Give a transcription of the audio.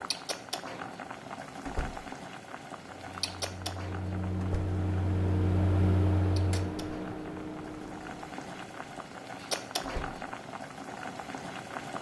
(no speech)